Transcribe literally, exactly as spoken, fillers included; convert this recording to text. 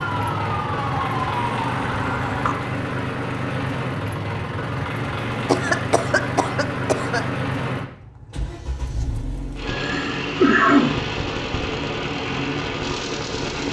(no speech)